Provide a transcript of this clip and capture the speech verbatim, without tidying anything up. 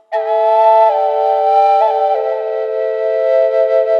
(no speech)